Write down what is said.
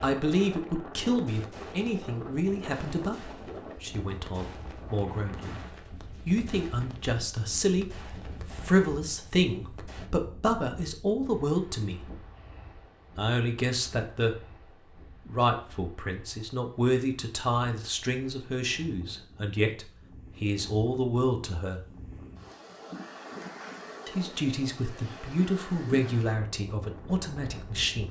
I believe it would kill me if anything really happened to Buck," she went on, more gravely. "You think I'm just a silly, frivolous thing, but Baba is all the world to me." "I only guess that the rightful Prince is not worthy to tie the strings of her shoes, and yet he is all the world to her." His duties with the beautiful regularity of an automatic machine.